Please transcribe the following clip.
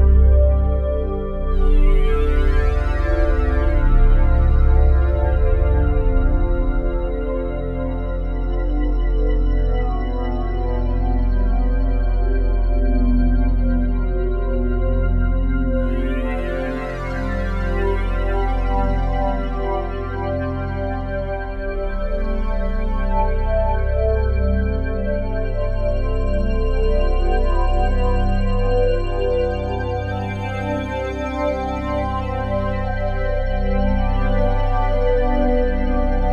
(no speech)